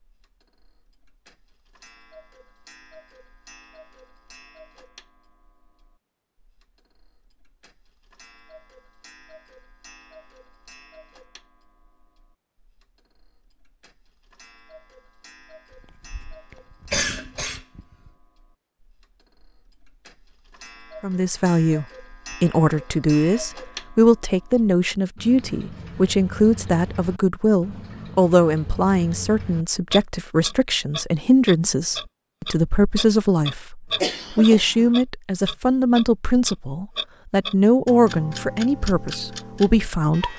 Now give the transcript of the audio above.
From this value. In order to do this, we will take the notion of duty, which includes that of a goodwill, although implying certain subjective restrictions and hindrances to the purposes of life. We assume it as a fundamental principle that no organ for any purpose will be found